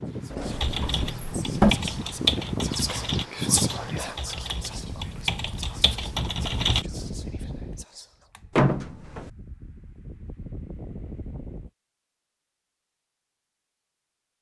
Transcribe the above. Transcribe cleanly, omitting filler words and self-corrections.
(no speech)